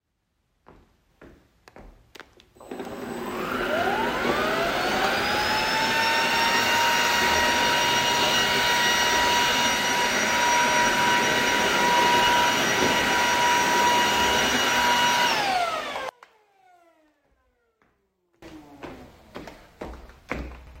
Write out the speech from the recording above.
(no speech)